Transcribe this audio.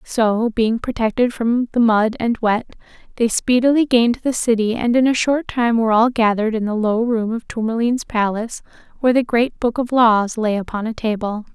So, being protected from the mud and wet, they speedily gained the city, and in a short time were all gathered in the low room of Tourmaline's palace, where the great book of laws lay upon a table.